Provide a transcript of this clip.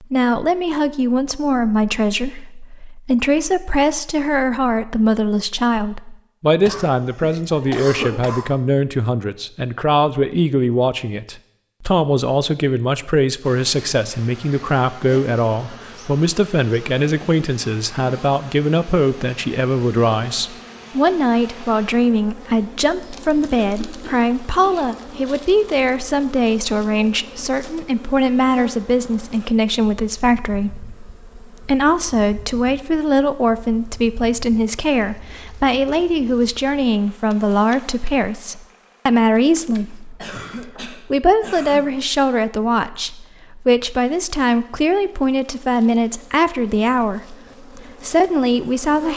Now let me hug you once more, my treasure." And Teresa pressed to her heart the motherless child. By this time the presence of the airship had become known to hundreds, and crowds were eagerly watching it. Tom was also given much praise for his success in making the craft go at all, for Mr. Fenwick and his acquaintances had about given up hope that she ever would rise. One night, while dreaming, I jumped from the bed, crying Paula he would be there some days to arrange certain important matters of business in connection with his factory, and also to wait for the little orphan to be placed in his care by a lady who was journeying from Villar to Paris. That matter easily. We both looked over his shoulder at the watch, which by this time clearly pointed to 5 minutes after the hour. Suddenly we saw the